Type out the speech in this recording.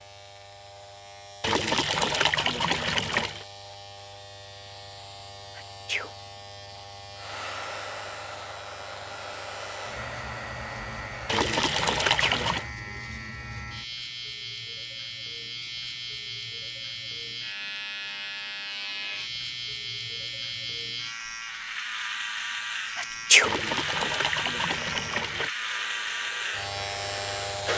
(no speech)